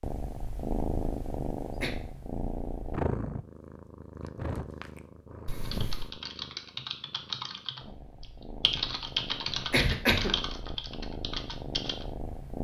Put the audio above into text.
(no speech)